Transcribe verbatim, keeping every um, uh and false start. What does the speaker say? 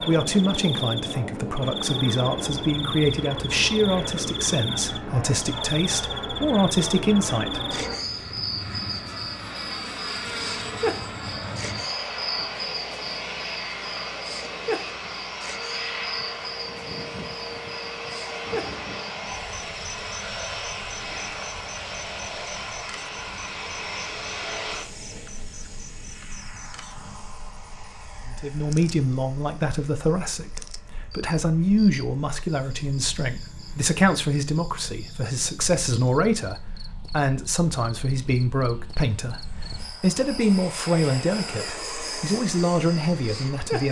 We are too much inclined to think of the products of these arts as being created out of sheer artistic sense, artistic taste, or artistic insight. Nor medium long like that of the thoracic, but has unusual muscularity and strength. This accounts for his democracy, for his success as an orator, and sometimes for his being broke painter. Instead of being more frail and delicate, he's always larger and heavier than that of the